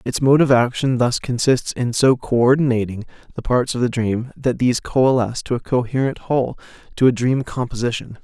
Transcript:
Its mode of action thus consists in so coordinating the parts of the dream that these coalesce to a coherent whole, to a dream composition.